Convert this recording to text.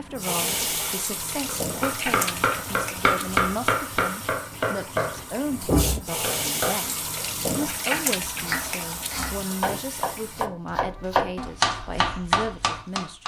After all, the success of his career Mr. Davenant must become, not for his own part, but for that. It must always be so when measures of reform are advocated by a Conservative ministry.